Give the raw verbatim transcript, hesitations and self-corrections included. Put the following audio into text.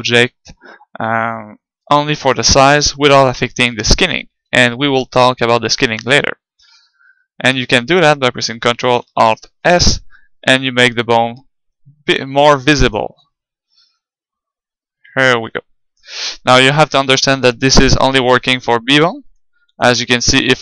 object um, only for the size without affecting the skinning, and we will talk about the skinning later. And you can do that by pressing control alt S, and you make the bone bit more visible. Here we go. Now you have to understand that this is only working for B-bone. As you can see, if